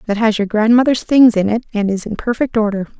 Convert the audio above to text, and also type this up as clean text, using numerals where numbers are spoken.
that has your grandmother's things in it and is in perfect order.